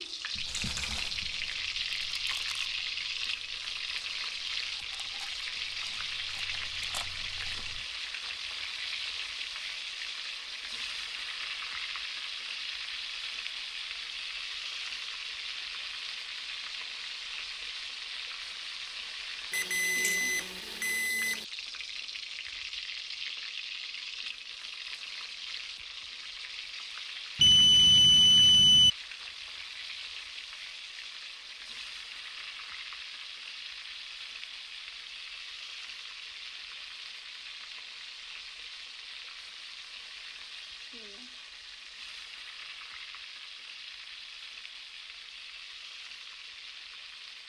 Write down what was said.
(no speech)